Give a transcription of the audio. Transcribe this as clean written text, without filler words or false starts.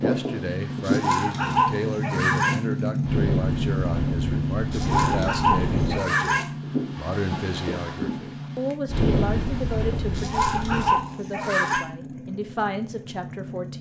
Yesterday, Friday evening, Taylor gave an introductory lecture on his remarkably fascinating subject, modern physiography. The school was to be largely devoted to producing music for the photoplay, in defiance of Chapter 14.